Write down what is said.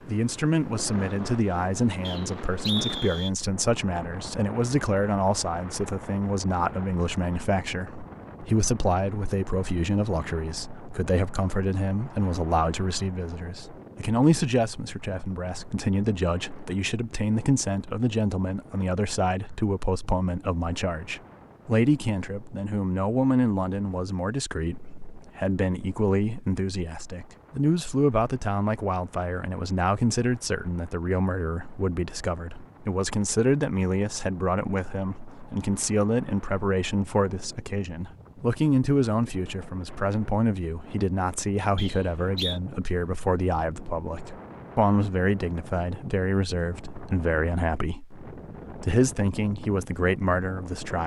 The instrument was submitted to the eyes and hands of persons experienced in such matters, and it was declared on all sides that the thing was not of English manufacture. He was supplied with a profusion of luxuries. Could they have comforted him, and was allowed to receive visitors? I can only suggest, Mr. Chaffanbrass, continued the judge, that you should obtain the consent of the gentleman on the other side to a postponement of my charge. Lady Cantrip, than whom no woman in London was more discreet, had been equally enthusiastic. The news flew about the town like wildfire, and it was now considered certain that the real murderer would be discovered. It was considered that Mealyus had brought it with him, and concealed it in preparation for this occasion. Looking into his own future from his present point of view, he did not see how he could ever again appear before the eye of the public. Fawn was very dignified, very reserved, and very unhappy. To his thinking, he was the great martyr of this trial.